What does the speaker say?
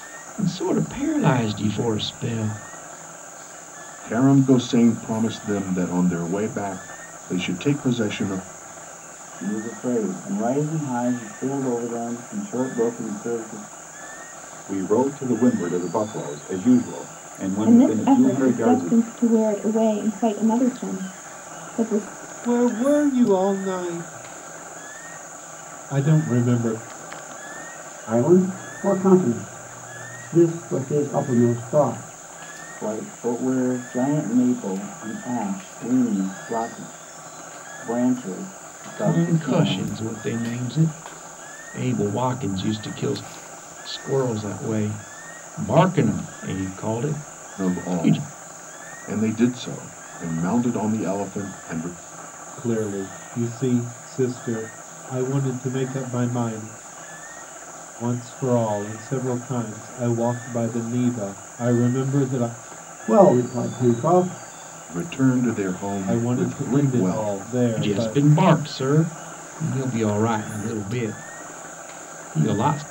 and sort of paralyzed you for a spell. Karam Gosain promised them that on their way back, they should take possession of... He was afraid, and rising high, he sailed over them in short broken surges. We rode to the windward of the buffaloes, as usual, and when within a few hundred yards to wear it away and fight another son. Where were you all night? I don't remember. Island or continent? This was his uppermost thought. White footwear, giant maple, and ash, leaning, rocky branches. Concussion's what they names it. Abel Watkins used to kill squirrels that way. Barking them, Abe called it. Of all. And they did so, and mounted on the elephant and... Clearly, you see, sister, I wanted to make up my mind. Once for all, and several times, I walked by the Neva. I remember that I... Well, replied Pencroft. Returned to their home. I wanted to end it all there. Just been barked, sir. And he'll be all right in a little bit. He's a lot